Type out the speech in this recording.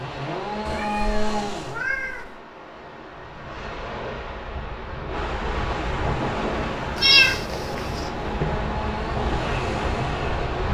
(no speech)